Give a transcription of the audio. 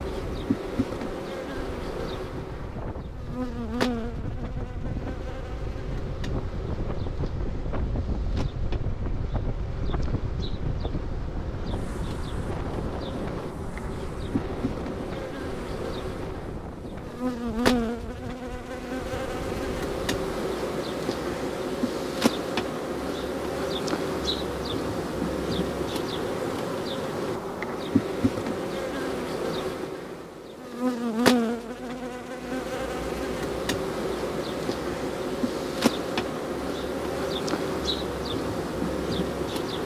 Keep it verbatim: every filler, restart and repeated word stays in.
(no speech)